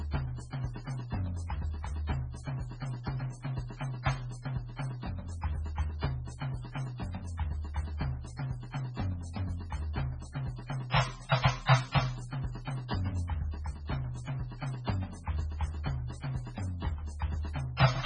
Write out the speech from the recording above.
(no speech)